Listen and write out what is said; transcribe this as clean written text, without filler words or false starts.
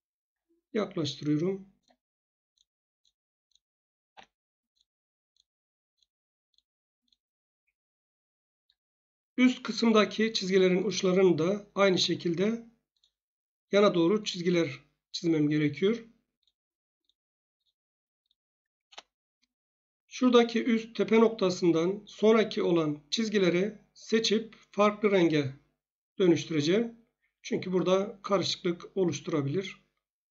Yaklaştırıyorum. Üst kısımdaki çizgilerin uçlarını da aynı şekilde yana doğru çizgiler çizmem gerekiyor. Şuradaki üst tepe noktasından sonraki olan çizgileri seçip farklı renge dönüştüreceğim. Çünkü burada karışıklık oluşturabilir.